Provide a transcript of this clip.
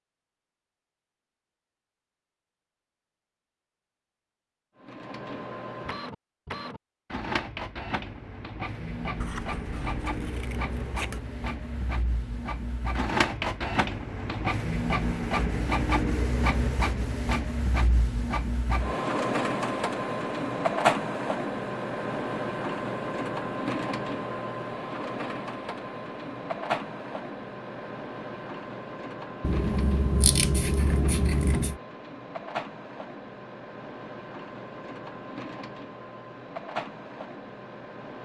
(no speech)